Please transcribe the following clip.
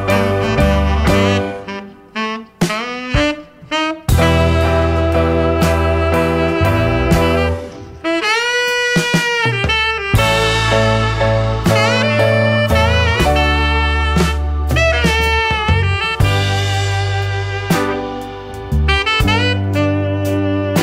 (no speech)